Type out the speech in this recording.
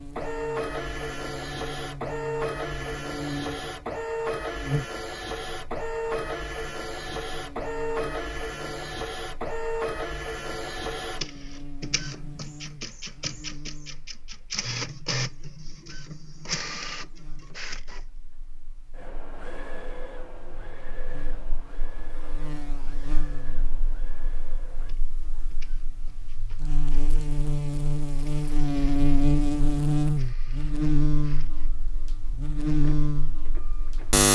(no speech)